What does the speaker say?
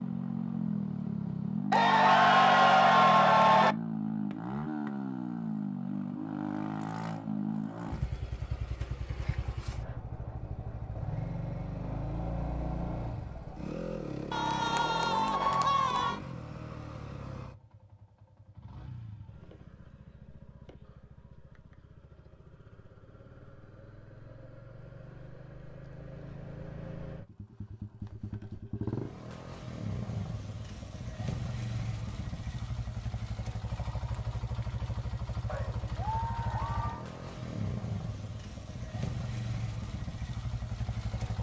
(no speech)